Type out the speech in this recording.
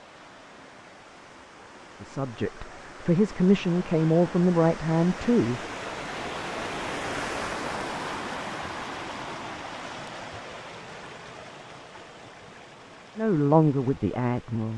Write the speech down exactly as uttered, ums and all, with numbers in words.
The subject, for his commission came all from the right hand too. No longer with the Admiral,